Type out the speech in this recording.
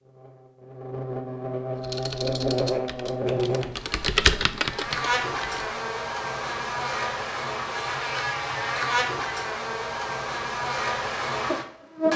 (no speech)